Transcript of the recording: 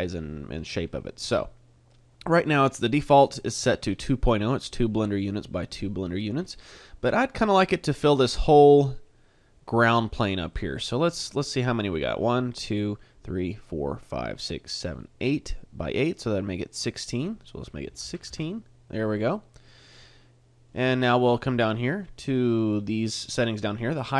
and shape of it. So right now the default is set to 2.0. It's 2 Blender units by 2 Blender units, but I'd kind of like it to fill this whole ground plane up here. So let's see how many we got. 1, 2, 3, 4, 5, 6, 7, 8 by 8. So that'd make it 16. So let's make it 16. There we go. And now we'll come down here to these settings down here. The height